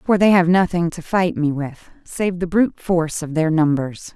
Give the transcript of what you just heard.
for they have nothing to fight me with, save the brute force of their numbers.